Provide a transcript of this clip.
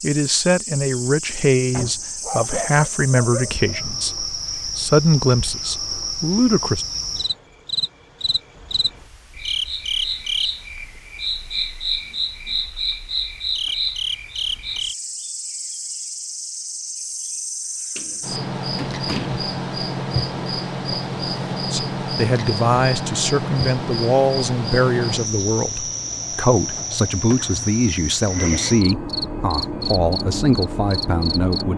It is set in a rich haze of half-remembered occasions, sudden glimpses, ludicrous. They had devised to circumvent the walls and barriers of the world. Coat, such boots as these you seldom see. Ah, Paul, a single 5-pound note would